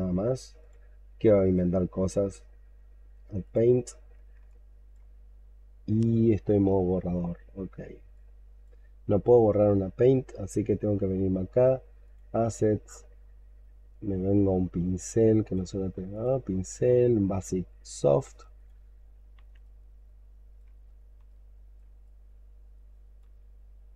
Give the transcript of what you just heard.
nada más. Quiero inventar cosas al Paint. Y estoy en modo borrador. Ok. No puedo borrar una Paint, así que tengo que venirme acá. Assets. Me vengo a un pincel que no suena pegado. Pincel, Basic Soft.